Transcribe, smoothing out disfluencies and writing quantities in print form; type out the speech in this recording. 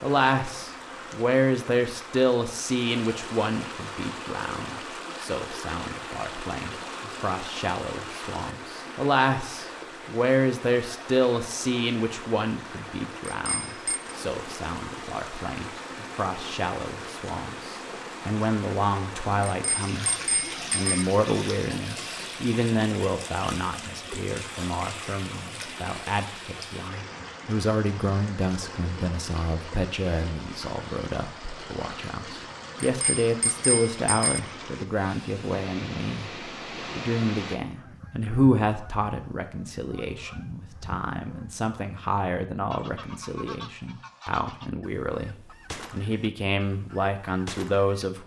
Alas, where is there still a sea in which one could be drowned? So sound our plain across shallow swamps. Alas, where is there still a sea in which one could be drowned? So sound our plain across shallow swamps. And when the long twilight cometh, and the mortal weariness, even then wilt thou not disappear from our firmament, thou advocate line. It was already growing dusk when Denisov, Petya, and these all rode up to the watch house. Yesterday at the stillest hour did the ground give way under me. The dream began, and who hath taught it reconciliation with time and something higher than all reconciliation, out and wearily. And he became like unto those of